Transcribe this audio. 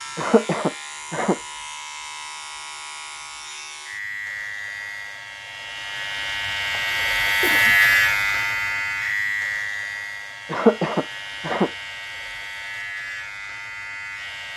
(no speech)